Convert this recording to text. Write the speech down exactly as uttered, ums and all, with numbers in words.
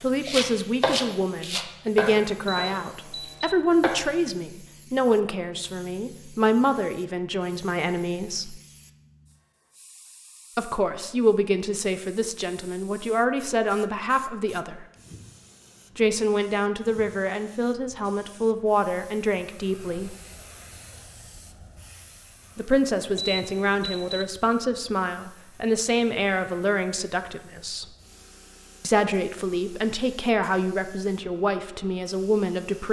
Philippe was as weak as a woman and began to cry out. Everyone betrays me. No one cares for me. My mother even joins my enemies. Of course, you will begin to say for this gentleman what you already said on the behalf of the other. Jason went down to the river and filled his helmet full of water and drank deeply. The princess was dancing round him with a responsive smile and the same air of alluring seductiveness. Exaggerate, Philippe, and take care how you represent your wife to me as a woman of depraved